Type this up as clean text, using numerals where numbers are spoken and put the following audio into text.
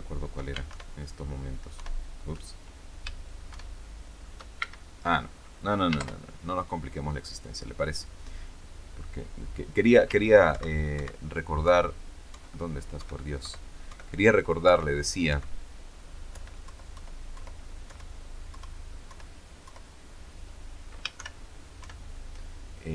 recuerdo cuál era en estos momentos. Ups. Ah, no nos compliquemos la existencia, ¿le parece? Porque quería recordar... ¿Dónde estás, por Dios? Quería recordar, le decía...